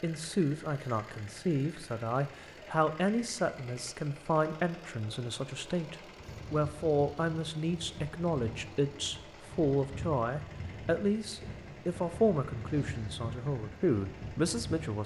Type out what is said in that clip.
In sooth, I cannot conceive, said I, how any Satanist can find entrance in such a state. Wherefore I must needs acknowledge it full of joy, at least if our former conclusions are to hold. Who? Mrs. Mitchell was